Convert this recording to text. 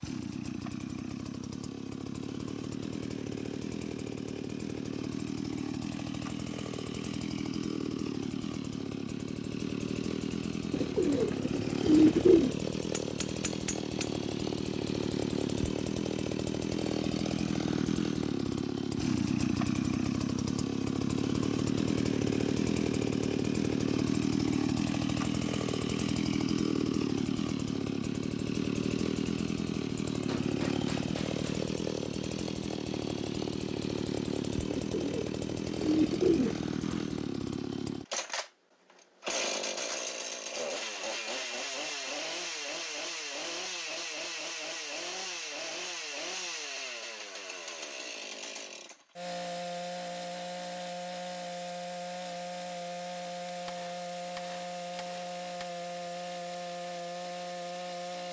(no speech)